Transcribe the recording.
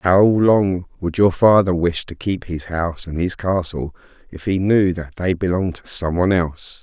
How long would your father wish to keep his house and his castle if he knew that they belonged to someone else?